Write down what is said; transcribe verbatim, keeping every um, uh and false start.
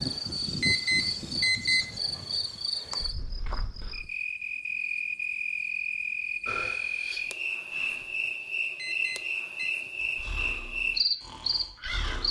(no speech)